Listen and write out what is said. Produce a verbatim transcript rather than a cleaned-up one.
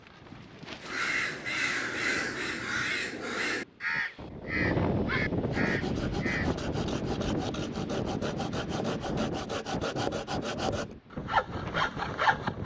(no speech)